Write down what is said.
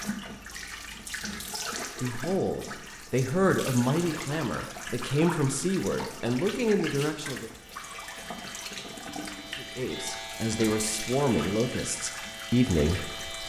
Behold, they heard a mighty clamor that came from seaward, and looking in the direction of the gates, as they were swarming locusts, evening